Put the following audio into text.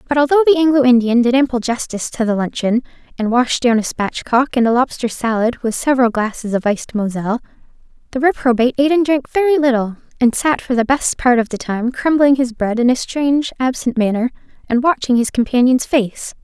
But although the Anglo-Indian did ample justice to the luncheon, and washed down a spatchcock and a lobster salad with several glasses of iced Moselle, the reprobate ate and drank very little, and sat for the best part of the time crumbling his bread in a strange, absent manner, and watching his companion's face.